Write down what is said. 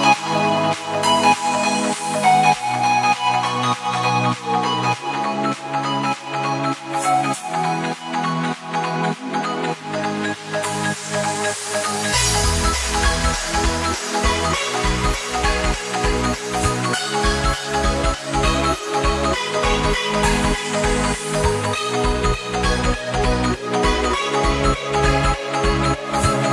(no speech)